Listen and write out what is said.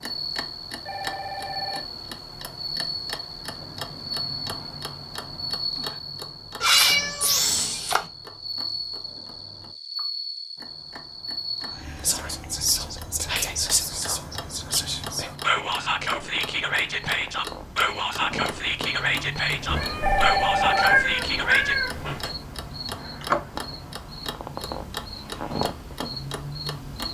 (no speech)